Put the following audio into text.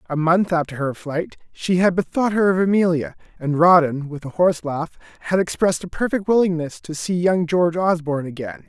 A month after her flight, she had bethought her of Amelia, and Rawdon, with a horse laugh, had expressed a perfect willingness to see young George Osborne again.